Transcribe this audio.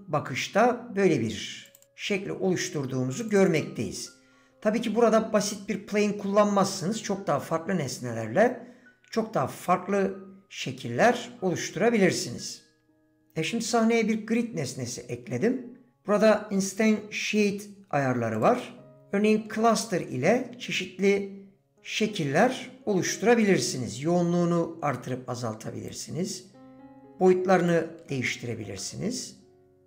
bakışta böyle bir şekli oluşturduğumuzu görmekteyiz. Tabii ki burada basit bir plane kullanmazsınız. Çok daha farklı nesnelerle çok daha farklı şekiller oluşturabilirsiniz. Şimdi sahneye bir grid nesnesi ekledim. Burada instantiate ayarları var. Örneğin cluster ile çeşitli şekiller oluşturabilirsiniz. Yoğunluğunu artırıp azaltabilirsiniz. Boyutlarını değiştirebilirsiniz.